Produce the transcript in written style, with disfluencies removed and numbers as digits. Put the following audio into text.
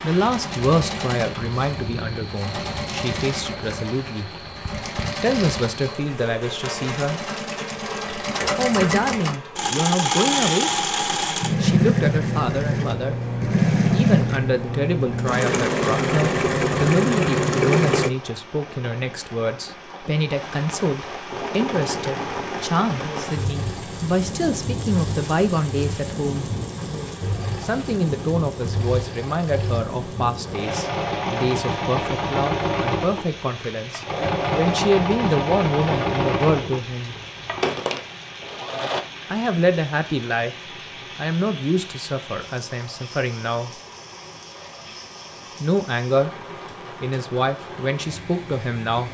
The last worst trial remained to be undergone. She faced it resolutely. Tell Miss Westerfield that I wish to see her. Oh, my darling, you are not going away? She looked at her father and mother. Even under the terrible trial that rocked her, the nobility of the woman's nature spoke in her next words. Bennydeck consoled, interested, charmed Sydney by still speaking of the bygone days at home. Something in the tone of his voice reminded her of past days, days of perfect love and perfect confidence, when she had been the one woman in the world to him. I have led a happy life. I am not used to suffer as I am suffering now. No anger in his wife when she spoke to him now,